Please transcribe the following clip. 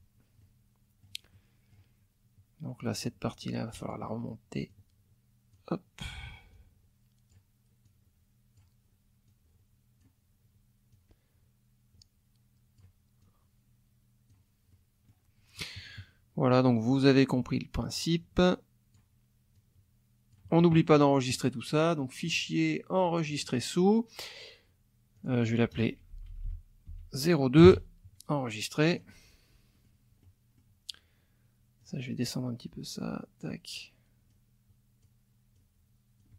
Donc là, cette partie-là, il va falloir la remonter. Hop. Voilà, donc vous avez compris le principe. On n'oublie pas d'enregistrer tout ça. Donc fichier enregistré sous. Je vais l'appeler 02. Enregistrer. Ça, je vais descendre un petit peu ça. Tac.